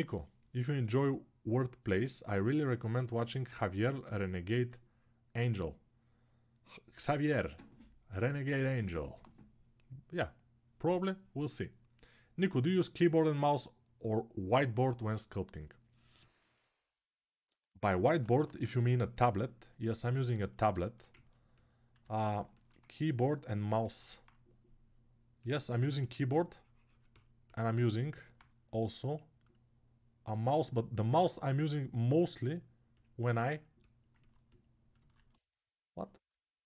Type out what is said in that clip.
Nico, if you enjoy wordplays, I really recommend watching Javier Renegade Angel. Xavier Renegade Angel. Yeah, probably, we'll see. Nico, do you use keyboard and mouse or whiteboard when sculpting? By whiteboard, if you mean a tablet, yes, I'm using a tablet. Keyboard and mouse. Yes, I'm using keyboard, and I'm using also a mouse, but the mouse I'm using mostly when I